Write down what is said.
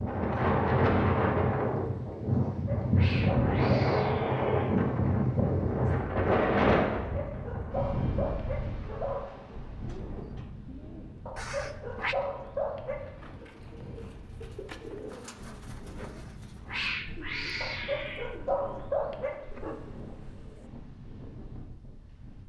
(no speech)